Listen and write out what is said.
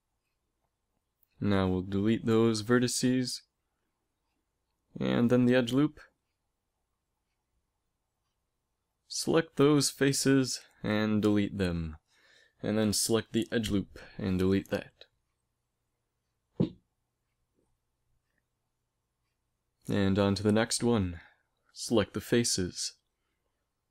Now we'll delete those vertices, and then the edge loop. Select those faces and delete them, and then select the edge loop and delete that. And on to the next one. Select the faces.